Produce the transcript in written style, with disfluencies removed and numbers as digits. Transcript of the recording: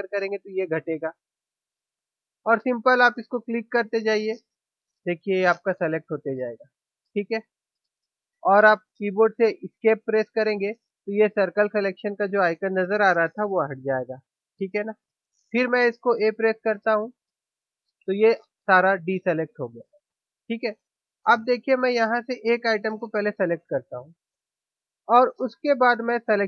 करेंगे तो ये घटेगा। और सिंपल आप इसको क्लिक करते जाइए, देखिए आपका सेलेक्ट होते जाएगा, ठीक है। और आप कीबोर्ड से एस्केप प्रेस करेंगे तो ये सर्कल सिलेक्शन का जो आइकन नजर आ रहा था वो हट जाएगा, ठीक है ना। फिर मैं इसको ए प्रेस करता हूँ तो ये सारा डीसेलेक्ट हो गया, ठीक है। अब देखिए मैं यहाँ से एक आइटम को पहले सेलेक्ट करता हूँ और उसके बाद मैं सेलेक्ट